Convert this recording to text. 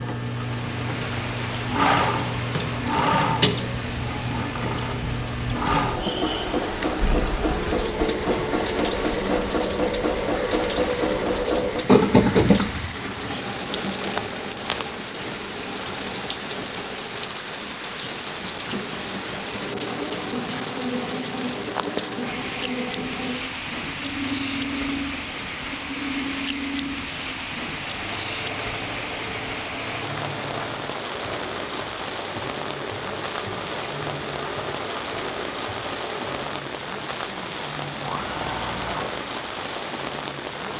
(no speech)